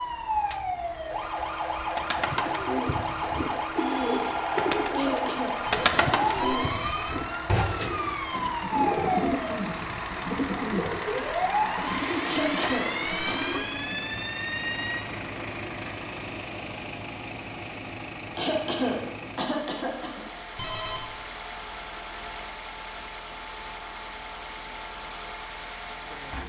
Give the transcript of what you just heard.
(no speech)